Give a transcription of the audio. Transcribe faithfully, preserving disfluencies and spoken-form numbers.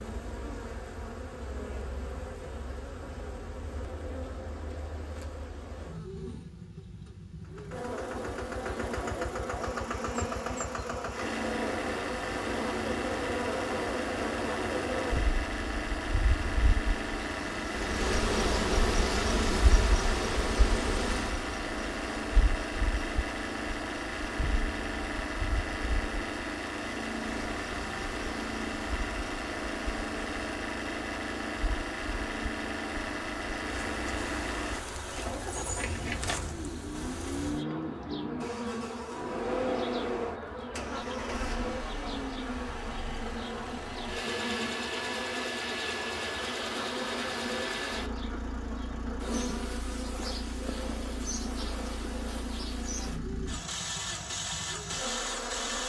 (no speech)